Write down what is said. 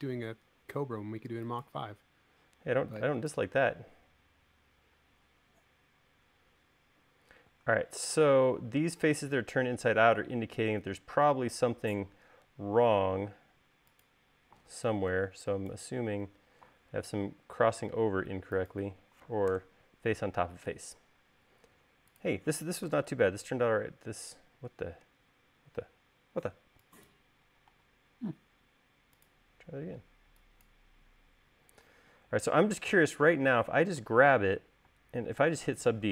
doing a Cobra when we could do it in Mach 5. I don't dislike that. All right, so these faces that are turned inside out are indicating that there's probably something wrong somewhere. So I'm assuming I have some crossing over incorrectly, or face on top of face. Hey, this was not too bad. This turned out all right. This, what the? Try that again. All right, so I'm just curious right now, if I just grab it, and if I just hit sub D,